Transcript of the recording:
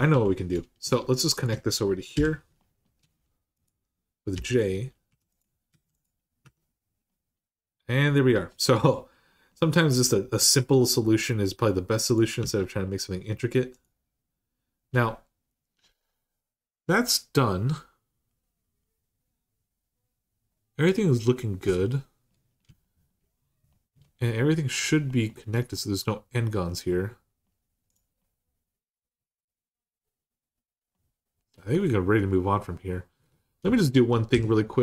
I know what we can do. So let's just connect this over to here with J. And there we are. So sometimes just a simple solution is probably the best solution instead of trying to make something intricate. Now, that's done. Everything is looking good. And everything should be connected so there's no n-gons here. I think we're ready to move on from here. Let me just do one thing really quick.